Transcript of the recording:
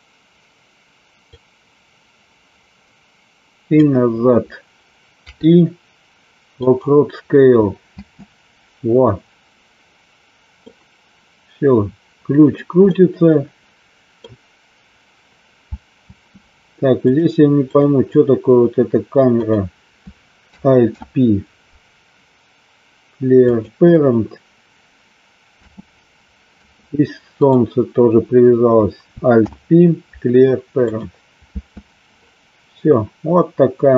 и назад, и вокруг scale. Во. Все, ключ крутится. Так, здесь я не пойму, что такое вот эта камера Alt-P. Clear Parent. И солнце тоже привязалось. Alt-P, Clear Parent. Все, вот такая